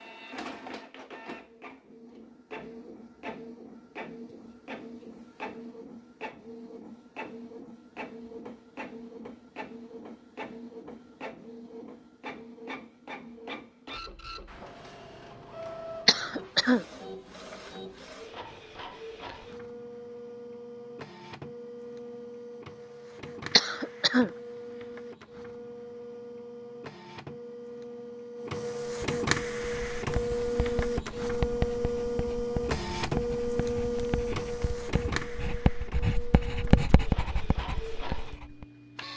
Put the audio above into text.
(no speech)